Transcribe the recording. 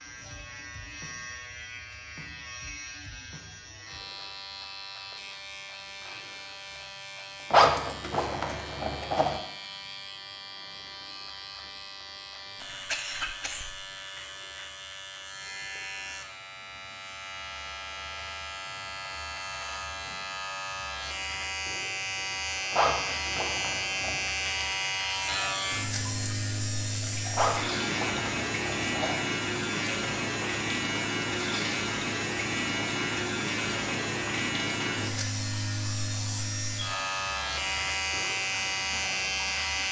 (no speech)